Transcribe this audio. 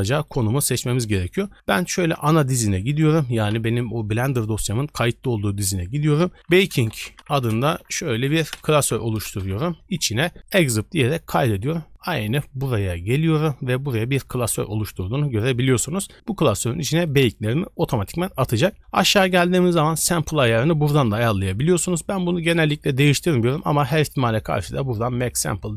konumu seçmemiz gerekiyor. Ben şöyle ana dizine gidiyorum. Yani benim o Blender dosyamın kayıtlı olduğu dizine gidiyorum. Baking adında şöyle bir klasör oluşturuyorum. İçine exit diyerek kaydediyorum. Aynı buraya geliyorum ve buraya bir klasör oluşturduğunu görebiliyorsunuz. Bu klasörün içine bake'lerini otomatikman atacak. Aşağı geldiğimiz zaman sample ayarını buradan da ayarlayabiliyorsunuz. Ben bunu genellikle değiştirmiyorum ama her ihtimale karşı da buradan make sample